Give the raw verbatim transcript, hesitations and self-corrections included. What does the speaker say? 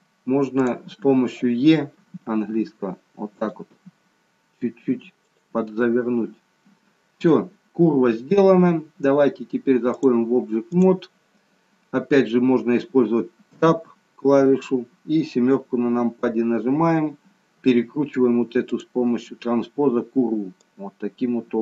можно с помощью Е английского вот так вот чуть-чуть подзавернуть. Все, курва сделана. Давайте теперь заходим в Object Mode. Опять же можно использовать Tab клавишу и семерку на нампаде нажимаем. Перекручиваем вот эту с помощью транспоза курву. Вот таким вот образом.